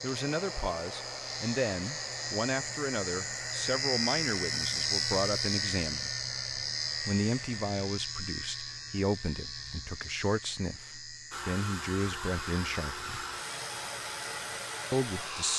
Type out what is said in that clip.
There was another pause, and then, one after another, several minor witnesses were brought up and examined. When the empty vial was produced, he opened it and took a short sniff. Then he drew his breath in sharply. Filled with